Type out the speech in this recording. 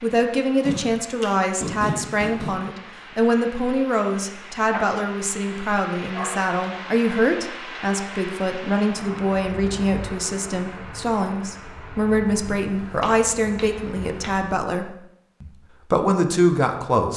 Without giving it a chance to rise, Tad sprang upon it, and when the pony rose, Tad Butler was sitting proudly in the saddle. "Are you hurt?" asked Bigfoot, running to the boy and reaching out to assist him. "Stallings," murmured Miss Brayton, her eyes staring vacantly at Tad Butler. But when the two got close,